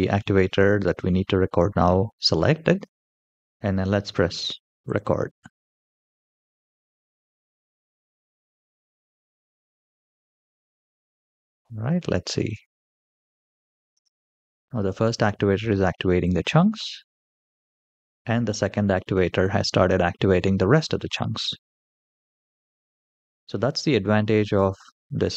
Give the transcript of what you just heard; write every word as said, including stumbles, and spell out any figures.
the activator that we need to record now selected, and then let's press record. All right, let's see. Now the first activator is activating the chunks, and the second activator has started activating the rest of the chunks. So that's the advantage of this